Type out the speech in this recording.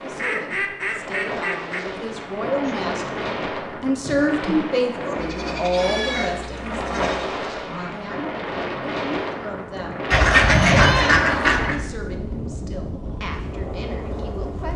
stayed on with his royal master and served him faithfully all the rest of his life. And of them, serving him still. After dinner, he will question